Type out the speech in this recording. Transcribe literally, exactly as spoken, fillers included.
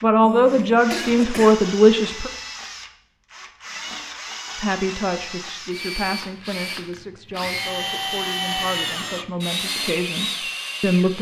But although the jug steamed forth a delicious happy touch, which the surpassing finish of the six jolly fellows that quartered and parted on such momentous occasions, Jim looked